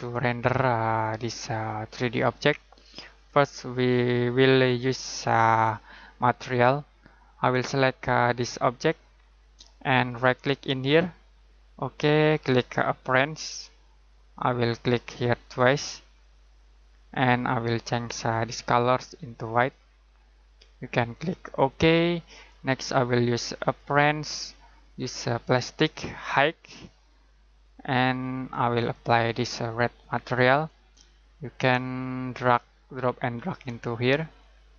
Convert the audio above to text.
to render this 3D object. First we will use material. I will select this object and right click in here. Okay, click appearance. I will click here twice and I will change these colors into white. You can click OK. Next I will use appearance, use plastic height, and I will apply this red material. You can drop and drag into here.